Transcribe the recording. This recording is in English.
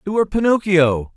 or Pinocchio?